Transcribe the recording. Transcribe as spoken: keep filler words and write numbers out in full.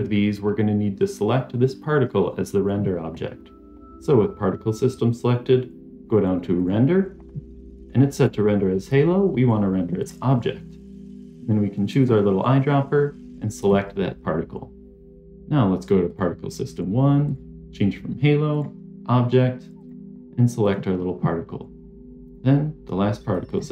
For these, we're going to need to select this particle as the render object. So with particle system selected, go down to render, and it's set to render as halo. We want to render its object. Then we can choose our little eyedropper and select that particle. Now let's go to particle system one, change from halo, object, and select our little particle. Then the last particle